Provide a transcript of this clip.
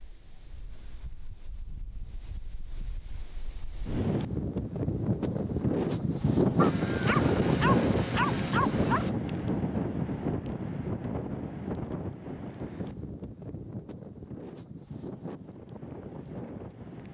(no speech)